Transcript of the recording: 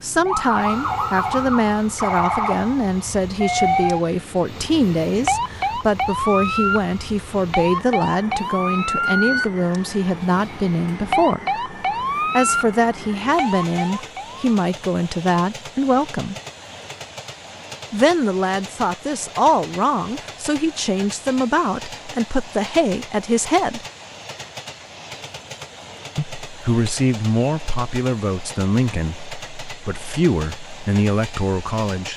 Some time after, the man set off again and said he should be away 14 days, but before he went, he forbade the lad to go into any of the rooms he had not been in before. As for that he had been in, he might go into that and welcome. Then the lad thought this all wrong, so he changed them about and put the hay at his head. Who received more popular votes than Lincoln, but fewer in the Electoral College.